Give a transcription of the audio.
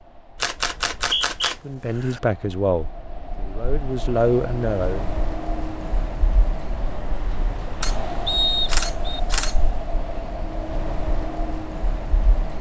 and bend his back as well. The road was low and narrow.